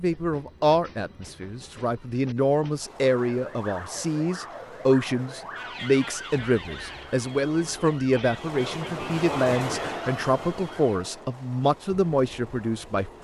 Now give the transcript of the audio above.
vapor of our atmospheres derived from the enormous area of our seas, oceans, lakes, and rivers, as well as from the evaporation from heated lands and tropical forests of much of the moisture produced by